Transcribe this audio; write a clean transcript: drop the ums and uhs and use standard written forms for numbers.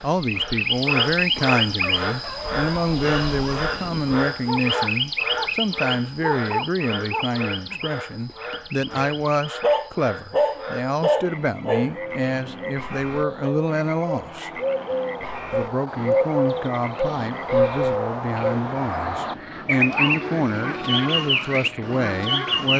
All these people were very kind to me, and among them there was a common recognition, sometimes very agreeably finding expression, that I was clever. They all stood about me as if they were a little at a loss. The broken corn-cob pipe were visible behind the barns, and in the corner, and rather thrust away, was